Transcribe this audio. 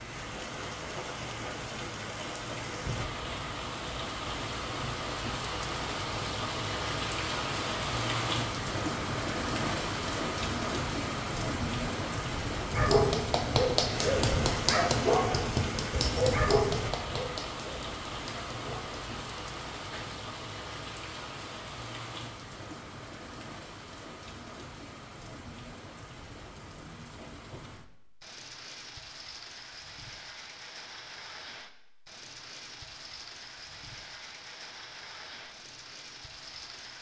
(no speech)